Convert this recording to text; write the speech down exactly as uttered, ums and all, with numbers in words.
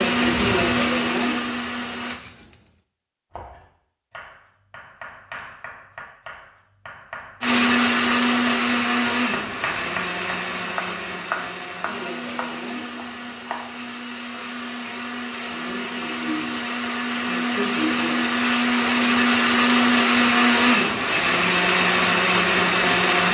(no speech)